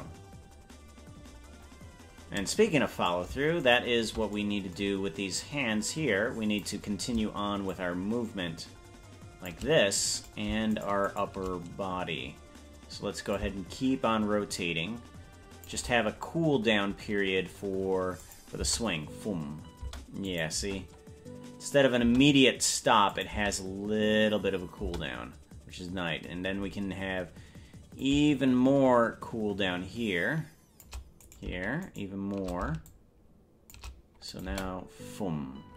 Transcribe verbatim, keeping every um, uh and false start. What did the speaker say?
And speaking of follow-through, that is what we need to do with these hands here. We need to continue on with our movement like this and our upper body. So let's go ahead and keep on rotating. Just have a cooldown period for, for the swing. Boom. Yeah, see? Instead of an immediate stop, it has a little bit of a cooldown, which is nice. And then we can have even more cooldown here. Here, even more. So now, boom.